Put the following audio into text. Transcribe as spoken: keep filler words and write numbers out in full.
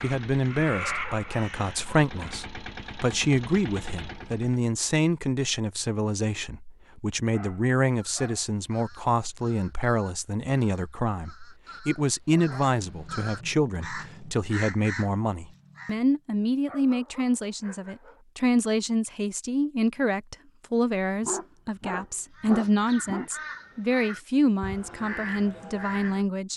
She had been embarrassed by Kennicott's frankness, but she agreed with him that in the insane condition of civilization, which made the rearing of citizens more costly and perilous than any other crime, it was inadvisable to have children till he had made more money. Men immediately make translations of it, translations hasty, incorrect, full of errors, of gaps, and of nonsense. Very few minds comprehend the divine language.